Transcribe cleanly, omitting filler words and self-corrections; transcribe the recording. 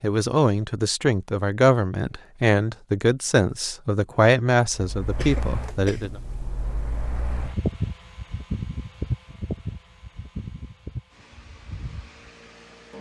It was owing to the strength of our government and the good sense of the quiet masses of the people that it did not.